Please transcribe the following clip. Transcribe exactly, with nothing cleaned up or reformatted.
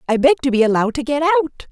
I beg to be allowed to get out.